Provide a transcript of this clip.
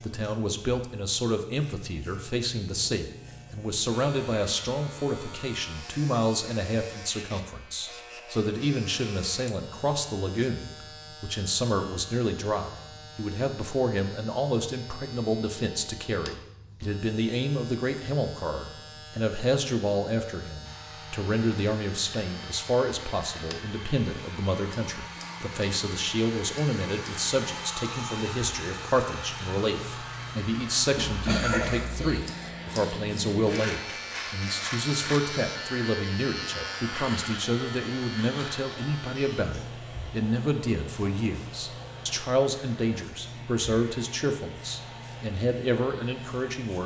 The town was built in a sort of amphitheater facing the sea, and was surrounded by a strong fortification 2.5 miles in circumference, so that even should an assailant cross the lagoon, which in summer was nearly dry, he would have before him an almost impregnable defense to carry. It had been the aim of the great Hamilcar, and of Hasdrubal after him, to render the army of Spain as far as possible independent of the mother country. The face of the shield was ornamented with subjects taken from the history of Carthage in relief. Maybe each section can undertake 3, if our plans are well laid, and each chooses for attack 3 living near each other. We promised each other that we would never tell anybody about it, and never did for years. Trials and dangers preserved his cheerfulness, and had ever an encouraging word